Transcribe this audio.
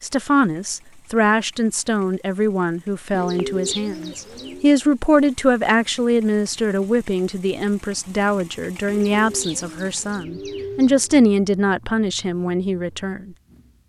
Stephanus thrashed and stoned everyone who fell into his hands. He is reported to have actually administered a whipping to the Empress Dowager during the absence of her son, and Justinian did not punish him when he returned.